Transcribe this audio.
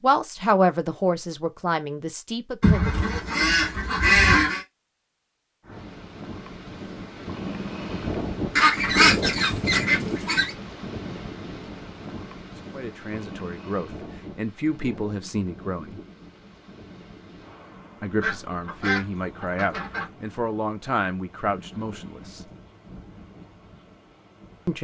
Whilst, however, the horses were climbing the steep acclivity, it's quite a transitory growth, and few people have seen it growing. I gripped his arm, fearing he might cry out, and for a long time we crouched motionless.